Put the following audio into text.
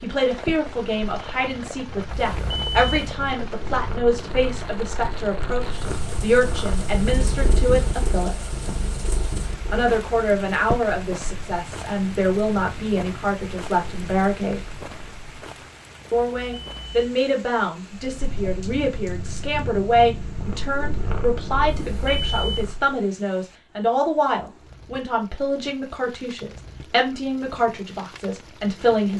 He played a fearful game of hide-and-seek with death every time that the flat-nosed face of the spectre approached. The urchin administered to it a fillip. Another quarter of an hour of this success, and there will not be any cartridges left in the barricade. Doorway then made a bound, disappeared, reappeared, scampered away, returned, replied to the grape shot with his thumb at his nose, and all the while went on pillaging the cartouches, emptying the cartridge boxes, and filling his